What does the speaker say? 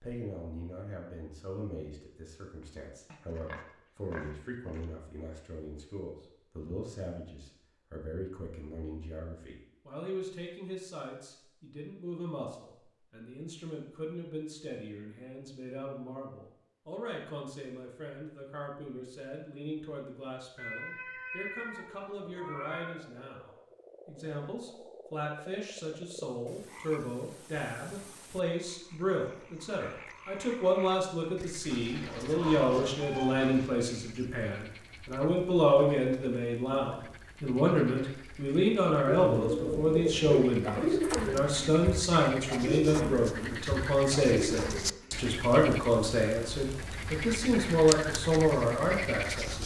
Peggy and I need not have been so amazed at this circumstance, however, for it is frequent enough in Australian schools. The little savages are very quick in learning geography. While he was taking his sights, he didn't move a muscle, and the instrument couldn't have been steadier in hands made out of marble. "All right, Conseil, my friend," the harpooner said, leaning toward the glass panel. "Here comes a couple of your varieties now. Examples: flatfish such as sole, turbo, dab, place, brill, etc." I took one last look at the sea, a little yellowish near the landing places of Japan, and I went below again to the main lounge. In wonderment, we leaned on our elbows before these show windows, and our stunned silence remained unbroken until Conseil said, "Just pardon, Conseil answered, but this seems more like a sonar or artifact